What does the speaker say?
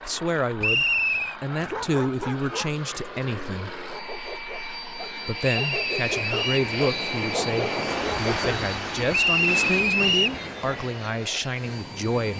I swear I would. And that too, if you were changed to anything. But then, catching her grave look, he would say, "Do you think I jest on these things, my dear?" Sparkling eyes shining with joy and